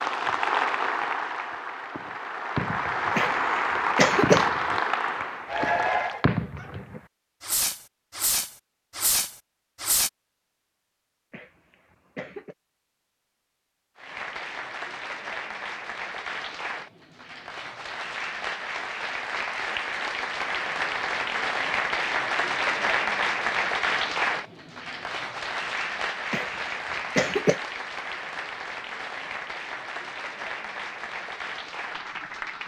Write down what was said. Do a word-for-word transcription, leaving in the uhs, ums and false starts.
(no speech)